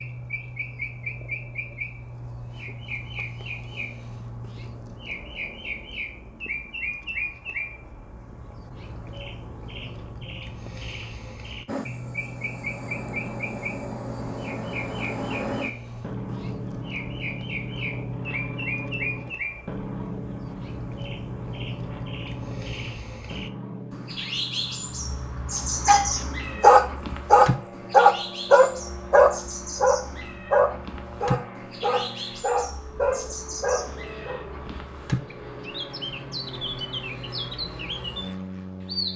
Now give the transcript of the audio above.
(no speech)